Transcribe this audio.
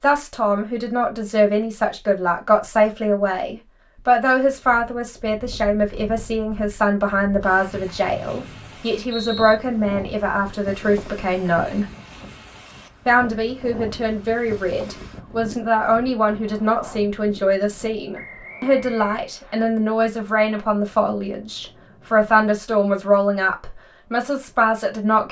Thus Tom, who did not deserve any such good luck, got safely away. But though his father was spared the shame of ever seeing his son behind the bars of a jail, yet he was a broken man ever after the truth became known. Bounderby, who had turned very red, was the only one who did not seem to enjoy the scene. In her delight, and in the noise of rain upon the foliage, for a thunderstorm was rolling up, Mrs. Sparsit did not